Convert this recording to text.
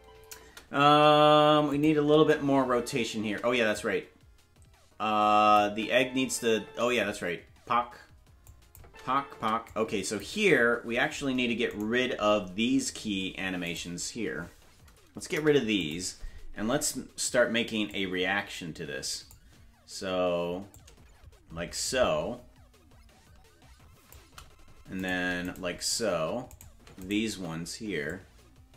We need a little bit more rotation here. Oh yeah, that's right. The egg needs to... Oh yeah, that's right. Pock. Pock, pock. Okay, so here, we actually need to get rid of these key animations here. Let's get rid of these, and let's start making a reaction to this. So, like so. And then, like so. These ones here.